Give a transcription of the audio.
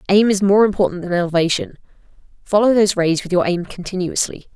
Aim is more important than elevation. Follow those rays with your aim continuously.